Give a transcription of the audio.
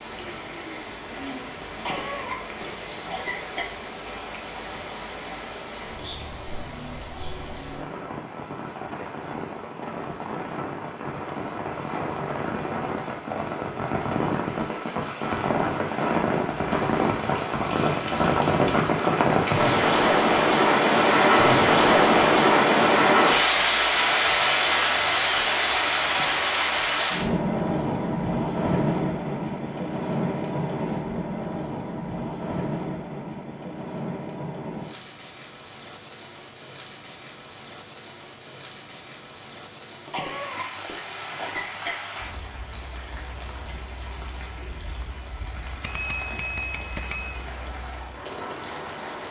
(no speech)